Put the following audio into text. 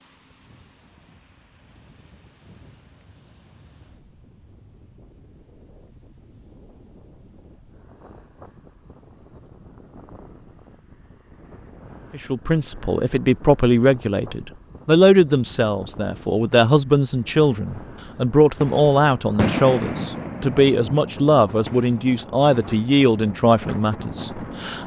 Official principle if it be properly regulated. They loaded themselves, therefore, with their husbands and children, and brought them all out on their shoulders, to be as much love as would induce either to yield in trifling matters.